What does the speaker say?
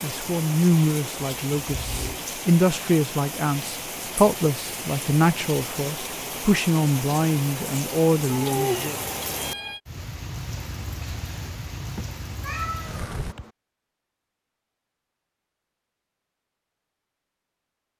swarm numerous like locusts, industrious like ants, thoughtless like a natural force, pushing on blind and orderly.